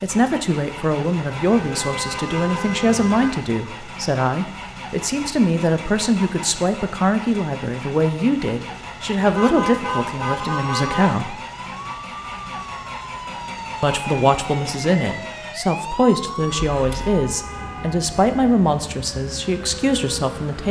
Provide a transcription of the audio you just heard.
"It's never too late for a woman of your resources to do anything she has a mind to do," said I. "It seems to me that a person who could swipe a Carnegie library the way you did should have little difficulty in lifting a musicale." Much for the watchfulness is in it, self-poised though she always is, and despite my remonstrances, she excused herself from the table.